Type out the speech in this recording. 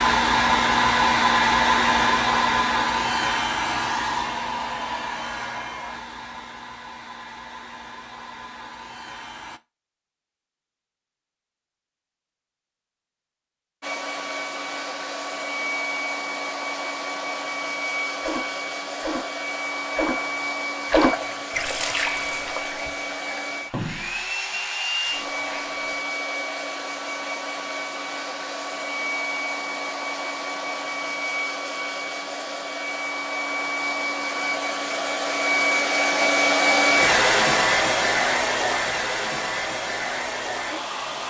(no speech)